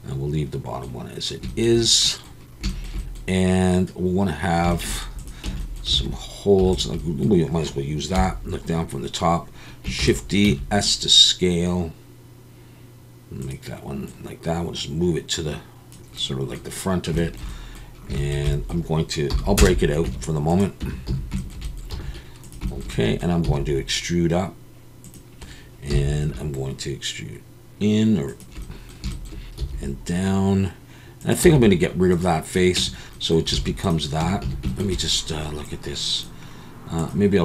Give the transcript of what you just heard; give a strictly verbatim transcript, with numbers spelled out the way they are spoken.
And we'll leave the bottom one as it is. And we'll want to have some holes. We might as well use that. Look down from the top. Shift D, S to scale. Make that one like that. We'll just move it to the sort of like the front of it. And I'm going to, I'll break it out for the moment. Okay, and I'm going to extrude up. And I'm going to extrude in or and down. And I think I'm going to get rid of that face so it just becomes that. Let me just uh, look at this. Uh, maybe I'll